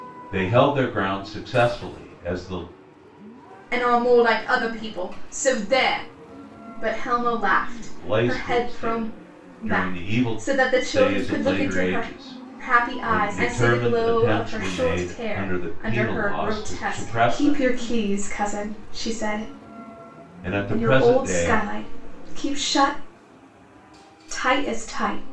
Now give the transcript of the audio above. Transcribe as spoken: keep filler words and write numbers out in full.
They held their ground successfully as the... And are more like other people, so there. But Helma laughed, her head thrown back, the evil so that the children could look into her ages. happy eyes and see the glow of her short hair under, the under her grotesque. Keep your keys, cousin, she said. And at the and your present old day, skylight, keep shut tight as tight.